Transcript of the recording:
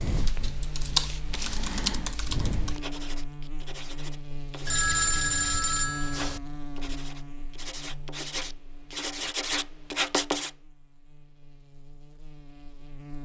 (no speech)